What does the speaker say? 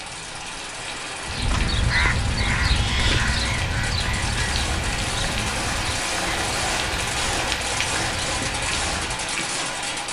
(no speech)